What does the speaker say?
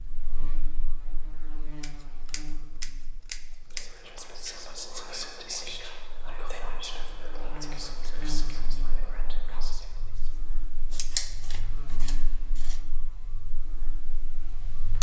(no speech)